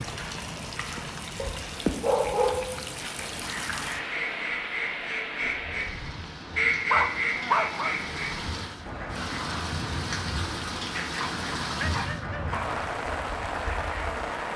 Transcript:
(no speech)